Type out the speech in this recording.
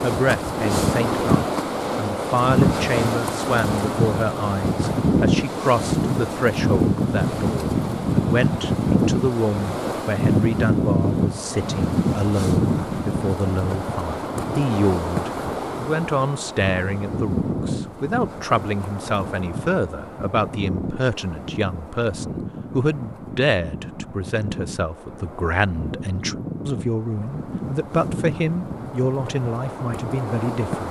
Her breath came faintly, and the firelit chamber swam before her eyes as she crossed the threshold of that door and went into the room where Henry Dunbar was sitting alone before the low fire. He yawned and went on staring at the rooks, without troubling himself any further about the impertinent young person who had dared to present herself at the grand entrance of your ruin, that but for him your lot in life might have been very different.